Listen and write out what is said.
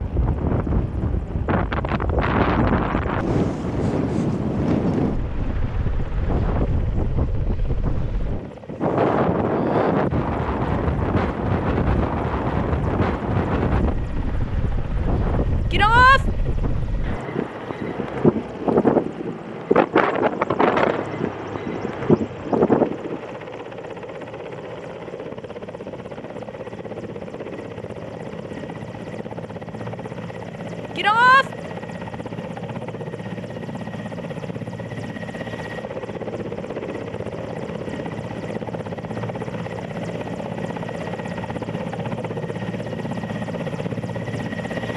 Get off! Get off!